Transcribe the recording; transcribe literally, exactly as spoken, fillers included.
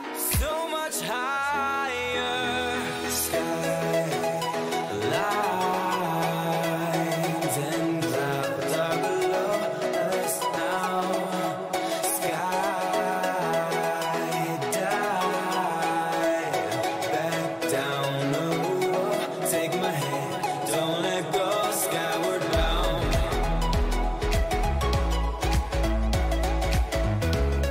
So much higher skylines and clouds are below us now. Sky dive back down the road. Take my hand, don't let go. Skyward bound.